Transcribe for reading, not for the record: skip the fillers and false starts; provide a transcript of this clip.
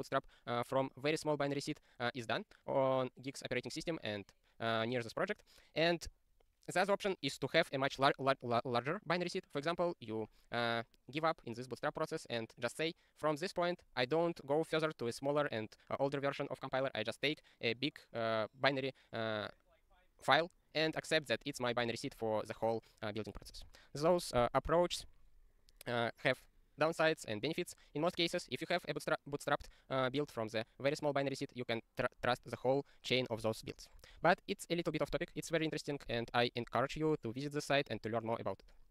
bootstrap from very small binary seed is done on Geeks operating system and near this project. And the other option is to have a much larger binary seed. For example, you give up in this bootstrap process and just say, from this point, I don't go further to a smaller and older version of compiler. I just take a big binary file and accept that it's my binary seed for the whole building process. Those approaches have downsides and benefits. In most cases, if you have a bootstrapped build from the very small binary seed, you can trust the whole chain of those builds. But it's a little bit off topic. It's very interesting, and I encourage you to visit the site and to learn more about it.